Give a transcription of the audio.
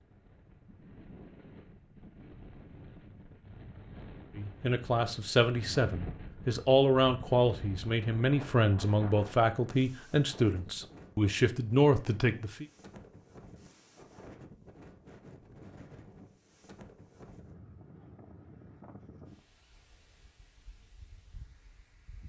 In a class of 77, his all-around qualities made him many friends among both faculty and students. He was shifted north to take the field.